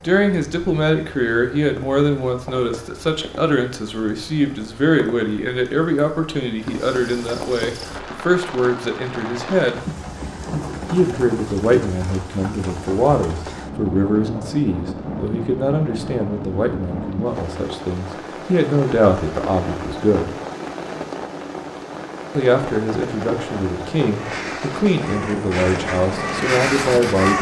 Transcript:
During his diplomatic career, he had more than once noticed that such utterances were received as very witty, and at every opportunity he uttered in that way the first words that entered his head. He had heard that the white man had come to look for waters, for rivers and seas, though he could not understand what the white man could want with such things. He had no doubt that the object was good. Shortly after his introduction to the king, the queen entered the large house, surrounded by a body